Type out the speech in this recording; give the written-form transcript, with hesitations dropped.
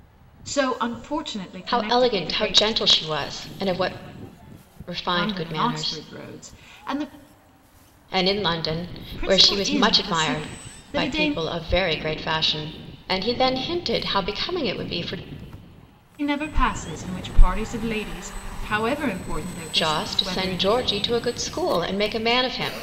So, unfortunately... How elegant, how gentle she was, and of what refined good manners. Roads, and in London, where she was much admired by people of very great fashion. And he then hinted how becoming it would be for... He never passes in which parties of ladies, however important their... Joss to send Georgie to a good school and make a man of him.